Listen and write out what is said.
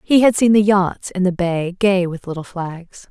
He had seen the yachts in the bay gay with little flags.